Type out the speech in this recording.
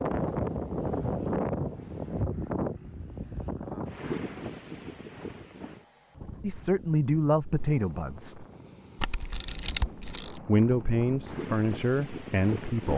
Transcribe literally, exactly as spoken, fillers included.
They certainly do love potato bugs. Window panes, furniture, and people.